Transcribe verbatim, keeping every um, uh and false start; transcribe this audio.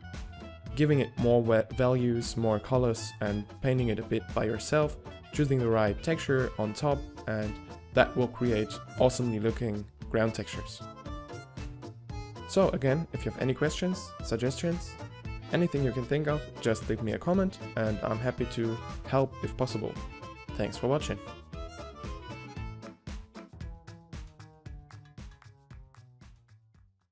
Giving it more values, more colors, and painting it a bit by yourself, choosing the right texture on top, and that will create awesomely looking ground textures. So again, if you have any questions, suggestions, anything you can think of, just leave me a comment and I'm happy to help if possible. Thanks for watching.